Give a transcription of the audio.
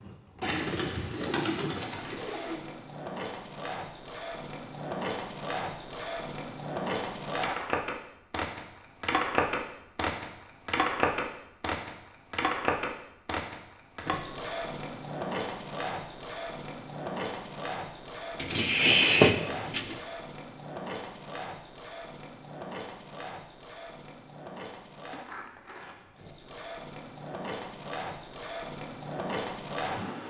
(no speech)